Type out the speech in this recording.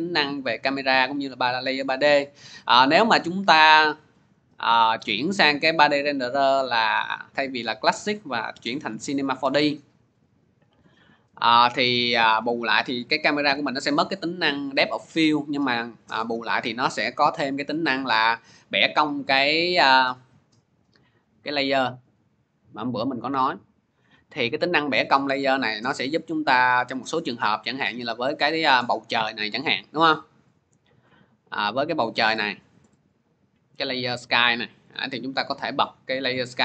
năng về camera cũng như là layer 3D. Nếu mà chúng ta chuyển sang cái 3D renderer là thay vì là classic và chuyển thành cinema 4D thì bù lại thì cái camera của mình nó sẽ mất cái tính năng depth of field, nhưng mà bù lại thì nó sẽ có thêm cái tính năng là bẻ cong cái layer mà hôm bữa mình có nói. Thì cái tính năng bẻ cong layer này nó sẽ giúp chúng ta trong một số trường hợp, chẳng hạn như là với cái bầu trời này chẳng hạn, đúng không? Với cái bầu trời này, cái layer sky này thì chúng ta có thể bật cái layer sky